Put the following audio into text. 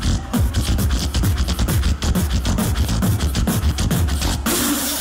(no speech)